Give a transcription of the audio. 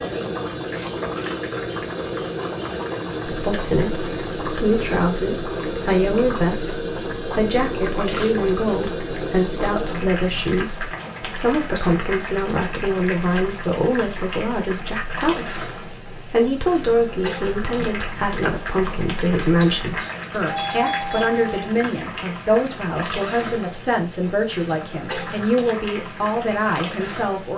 Sports in it. Blue trousers, a yellow vest, a jacket of green and gold, and stout leather shoes. Some of the pumpkins now ripening on the vines were almost as large as Jack's house, and he told Dorothy he intended to add another pumpkin to his mansion. Act but under the dominion of those vows to a husband of sense and virtue like him, and you will be all that I, himself, or